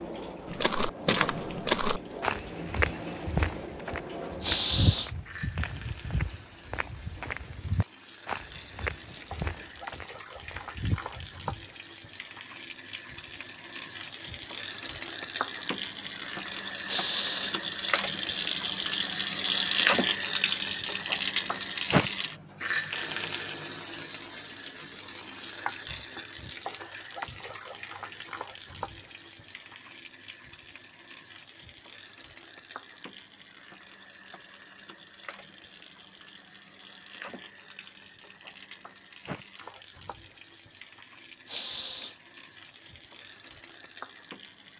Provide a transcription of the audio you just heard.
(no speech)